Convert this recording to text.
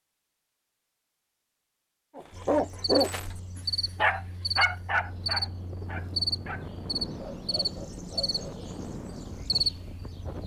(no speech)